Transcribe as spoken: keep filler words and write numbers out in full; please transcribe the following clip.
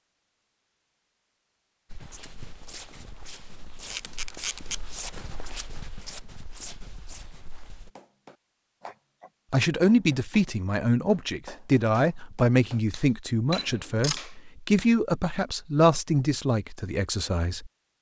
I should only be defeating my own object, did I, by making you think too much at first, give you a perhaps lasting dislike to the exercise.